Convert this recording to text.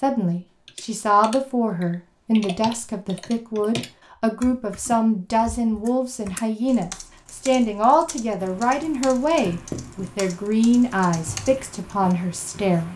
Suddenly she saw before her, in the dusk of the thick wood, a group of some dozen wolves and hyenas, standing all together right in her way, with their green eyes fixed upon her staring.